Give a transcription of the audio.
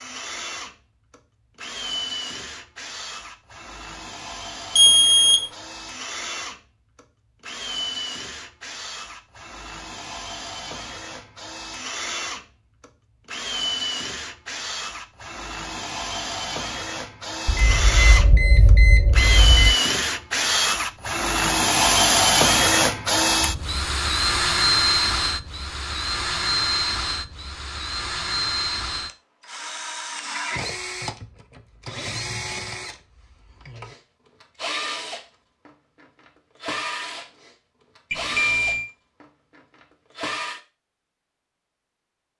(no speech)